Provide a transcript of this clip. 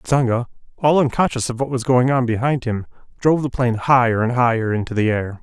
Zanga, all unconscious of what was going on behind him, drove the plane higher and higher into the air.